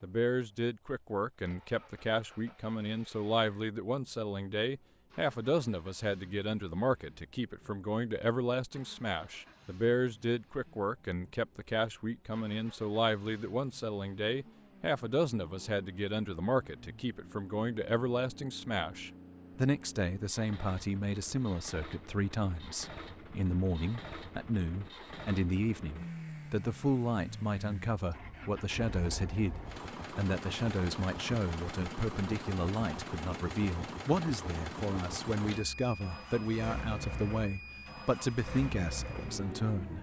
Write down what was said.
The bears did quick work and kept the cash wheat coming in so lively that one settling day half a dozen of us had to get under the market to keep it from going to everlasting smash. The bears did quick work and kept the cash wheat coming in so lively that one settling day half a dozen of us had to get under the market to keep it from going to everlasting smash. The next day, the same party made a similar circuit 3 times, in the morning, at noon, and in the evening, that the full light might uncover what the shadows had hid, and that the shadows might show what a perpendicular light could not reveal. What is there for us when we discover that we are out of the way, but to bethink ourselves and turn?